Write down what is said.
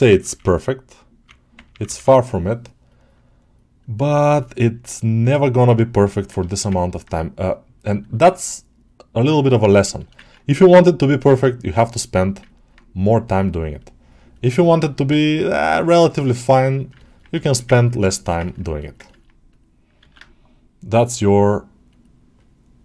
say it's perfect. It's far from it. But it's never gonna be perfect for this amount of time. And that's a little bit of a lesson. If you want it to be perfect, you have to spend more time doing it. If you want it to be relatively fine, you can spend less time doing it. That's your